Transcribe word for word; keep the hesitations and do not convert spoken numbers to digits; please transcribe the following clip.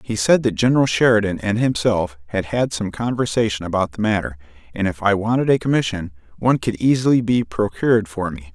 He said that General Sheridan and himself had had some conversation about the matter, and if I wanted a commission, one could easily be procured for me.